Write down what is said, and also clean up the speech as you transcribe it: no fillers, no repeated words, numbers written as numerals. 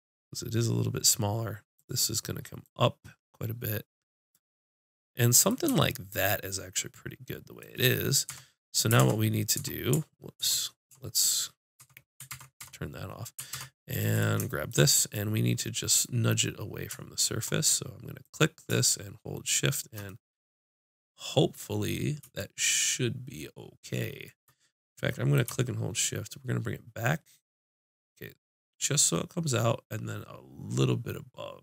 because it is a little bit smaller. This is going to come up quite a bit. And something like that is actually pretty good the way it is. So now what we need to do, whoops, let's turn that off and grab this. And we need to just nudge it away from the surface. So I'm going to click this and hold shift, and hopefully that should be okay. In fact, I'm going to click and hold shift. We're going to bring it back. Okay, just so it comes out, and then a little bit above.